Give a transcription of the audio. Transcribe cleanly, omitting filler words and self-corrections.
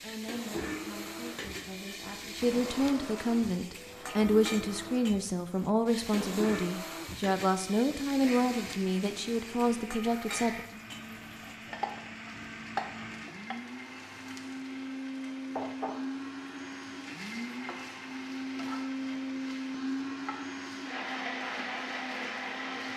She had returned to the convent, and wishing to screen herself from all responsibility, she had lost no time in writing to me that she would cause the projected supper.